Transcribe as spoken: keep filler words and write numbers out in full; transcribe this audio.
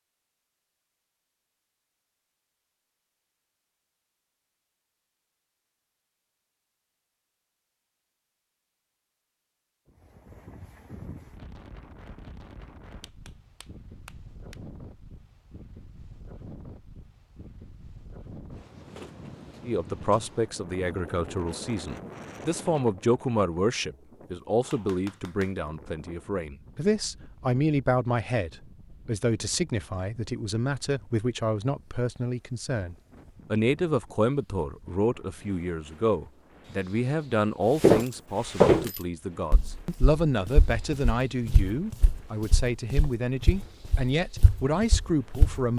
Of the prospects of the agricultural season. This form of Jokumar worship is also believed to bring down plenty of rain. For this, I merely bowed my head, as though to signify that it was a matter with which I was not personally concerned. A native of Coimbatore wrote a few years ago that we have done all things possible to please the gods. Love another better than I do you, I would say to him with energy, and yet would I scruple for a